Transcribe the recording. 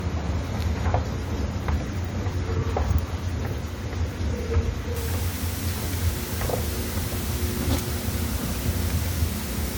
(no speech)